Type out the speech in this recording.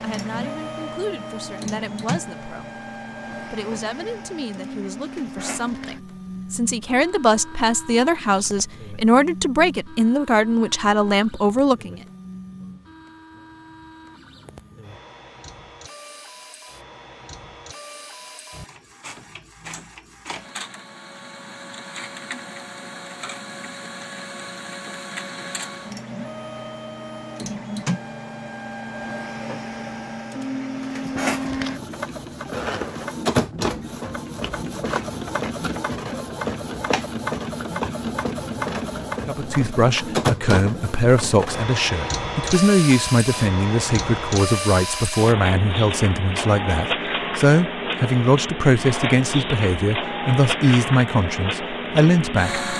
I had not even concluded for certain that it was the Pro, but it was evident to me that he was looking for something, since he carried the bust past the other houses in order to break it in the garden which had a lamp overlooking it. Toothbrush, a comb, a pair of socks and a shirt. It was no use my defending the sacred cause of rights before a man who held sentiments like that. So, having lodged a protest against his behaviour and thus eased my conscience, I leant back